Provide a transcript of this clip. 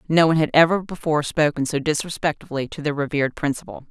No one had ever before spoken so disrespectfully to their revered principal.